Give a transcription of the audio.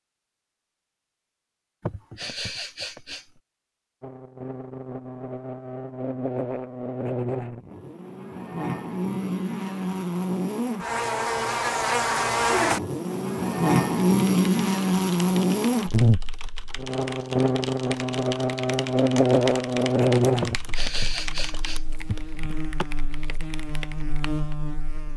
(no speech)